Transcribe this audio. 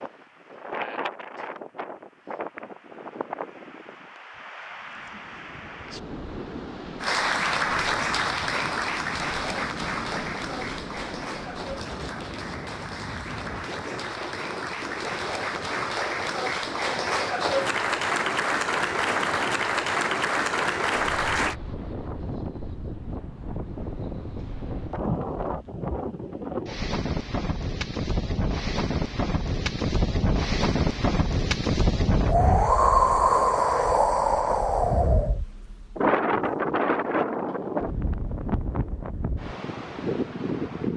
(no speech)